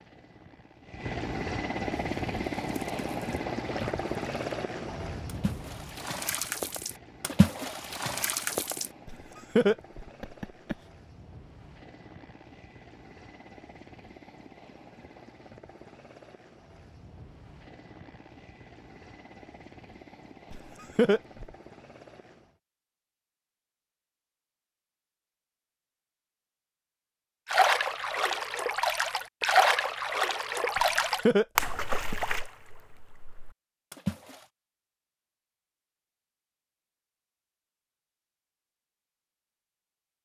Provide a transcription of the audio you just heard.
(no speech)